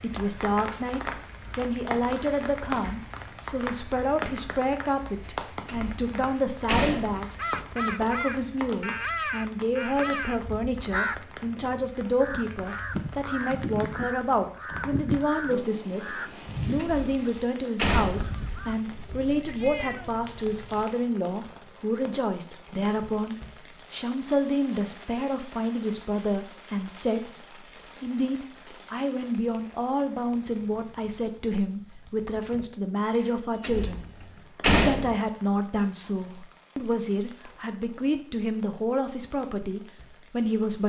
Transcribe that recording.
It was dark night when he alighted at the khan, so he spread out his prayer carpet and took down the saddlebags from the back of his mule and gave her with her furniture in charge of the doorkeeper that he might walk her about. When the divan was dismissed, Nur al-Din returned to his house and related what had passed to his father-in-law, who rejoiced. Thereupon, Shams al-Din despaired of finding his brother and said, "Indeed, I went beyond all bounds in what I said to him with reference to the marriage of our children. That I had not done so." The Wazir had bequeathed to him the whole of his property when he was but